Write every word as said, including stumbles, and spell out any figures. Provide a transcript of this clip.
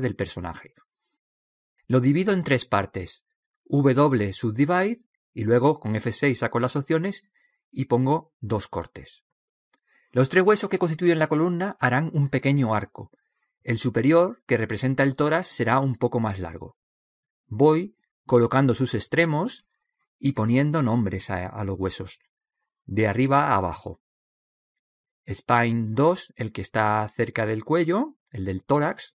del personaje. Lo divido en tres partes, W subdivide, y luego con F seis saco las opciones y pongo dos cortes. Los tres huesos que constituyen la columna harán un pequeño arco. El superior, que representa el tórax, será un poco más largo. Voy colocando sus extremos y poniendo nombres a, a los huesos, de arriba a abajo. Spine dos, el que está cerca del cuello, el del tórax.